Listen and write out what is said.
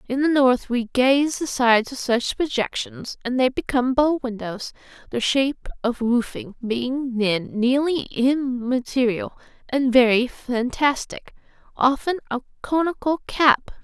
In the north, we gaze aside to such projections, and they become bow windows, the shape of roofing being then nearly immaterial and very fantastic, often a conical cap